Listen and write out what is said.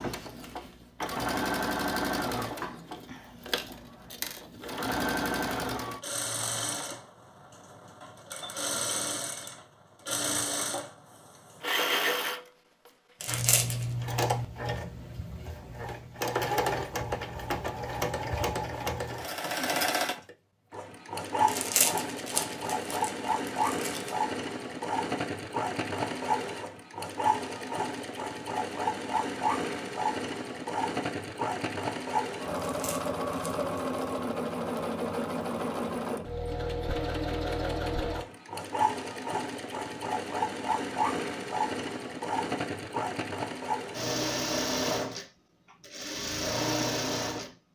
(no speech)